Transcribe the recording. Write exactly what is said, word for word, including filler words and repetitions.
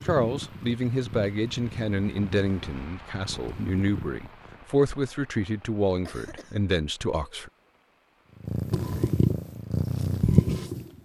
Charles, leaving his baggage and cannon in Dennington Castle near Newbury, forthwith retreated to Wallingford, and thence to Oxford.